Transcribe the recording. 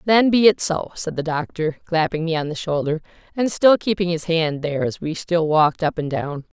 "Then be it so," said the doctor, clapping me on the shoulder, and still keeping his hand there as we still walked up and down.